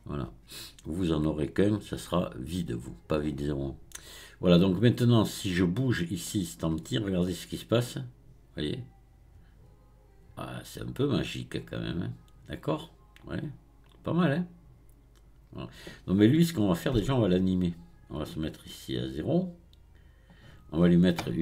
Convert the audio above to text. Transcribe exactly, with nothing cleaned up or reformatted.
Voilà. Vous en aurez qu'un, ça sera vide, vous, pas vide zéro. Voilà, donc maintenant, si je bouge ici cet empty, regardez ce qui se passe. Vous voyez, ah, c'est un peu magique quand même. Hein. D'accord, ouais, pas mal. Hein. Voilà. Donc, mais lui, ce qu'on va faire, déjà, on va l'animer. On va se mettre ici à zéro. On va lui mettre